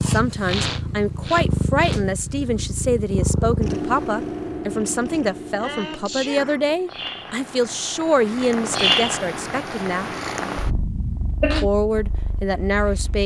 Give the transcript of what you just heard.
Sometimes I'm quite frightened that Stephen should say that he has spoken to Papa, and from something that fell from Papa the other day, I feel sure he and Mr. Guest are expecting that. Forward in that narrow space,